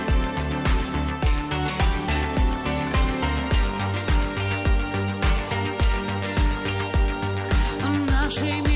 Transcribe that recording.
(no speech)